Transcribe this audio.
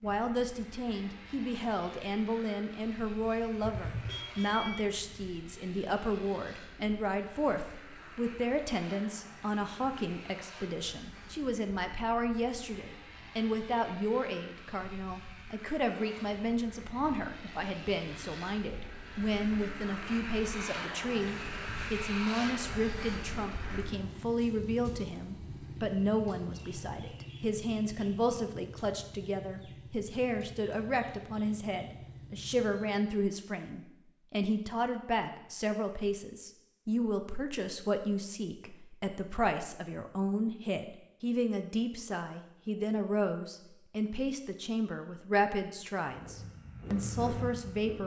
While thus detained, he beheld Anne Boleyn and her royal lover mount their steeds in the upper ward and ride forth, with their attendants, on a hawking expedition. She was in my power yesterday, and without your aid, Cardinal, I could have wreaked my vengeance upon her if I had been so minded. When within a few paces of the tree, its enormous rifted trunk became fully revealed to him, but no one was beside it. His hands convulsively clutched together, his hair stood erect upon his head, a shiver ran through his frame, and he tottered back several paces. "You will purchase what you seek at the price of your own head." Heaving a deep sigh, he then arose and paced the chamber with rapid strides, and sulphurous vapor